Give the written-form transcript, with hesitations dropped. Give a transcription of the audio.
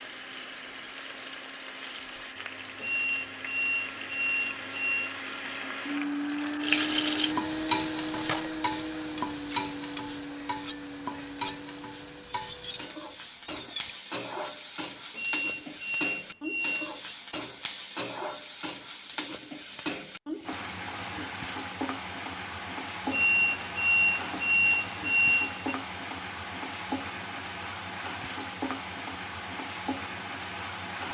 (no speech)